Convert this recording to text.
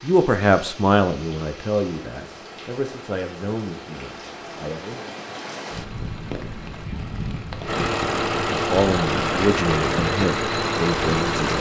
You will perhaps smile at me when I tell you that, ever since I have known you, I have calling you originated from him 8 days ago.